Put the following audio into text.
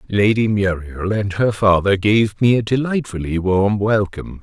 Lady Muriel and her father gave me a delightfully warm welcome.